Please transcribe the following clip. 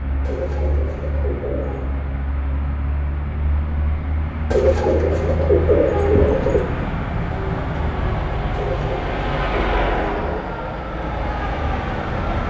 (no speech)